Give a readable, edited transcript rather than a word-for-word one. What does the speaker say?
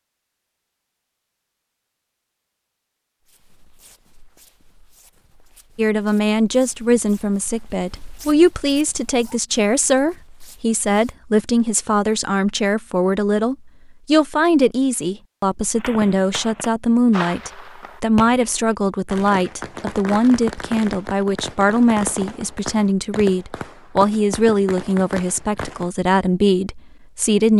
Heard of a man just risen from a sickbed. "Will you please to take this chair, sir?" he said, lifting his father's armchair forward a little. "You'll find it easy." Opposite the window shuts out the moonlight that might have struggled with the light of the one dip candle by which Bartle Massey is pretending to read, while he is really looking over his spectacles at Adam Bede, seated near